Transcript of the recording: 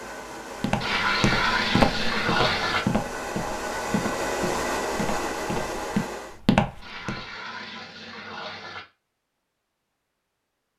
(no speech)